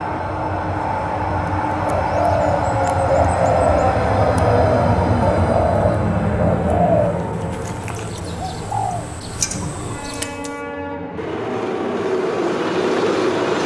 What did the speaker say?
(no speech)